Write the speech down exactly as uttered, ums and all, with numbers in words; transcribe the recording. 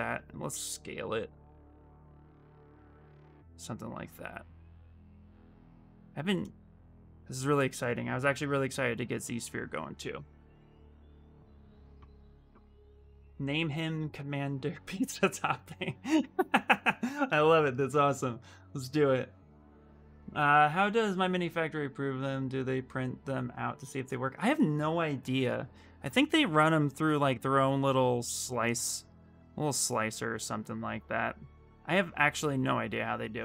that, and let's scale it. Something like that. I've been... This is really exciting. I was actually really excited to get Z-Sphere going too. Name him Commander Pizza Topping. I love it. That's awesome. Let's do it. Uh, how does my mini factory prove them? Do they print them out to see if they work? I have no idea. I think they run them through like their own little slice, little slicer or something like that. I have actually no idea how they do it.